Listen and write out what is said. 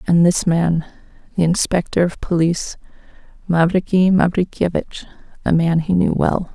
And this man, the inspector of police, Mavriky Mavrikyevich, a man he knew well.